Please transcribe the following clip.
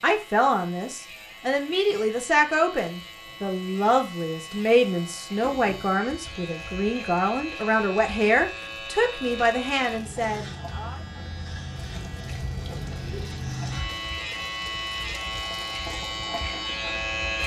I fell on this, and immediately the sack opened. The loveliest maiden in snow-white garments with a green garland around her wet hair took me by the hand and said,